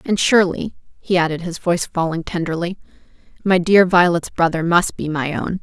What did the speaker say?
And surely," he added, his voice falling tenderly, "my dear Violet's brother must be my own.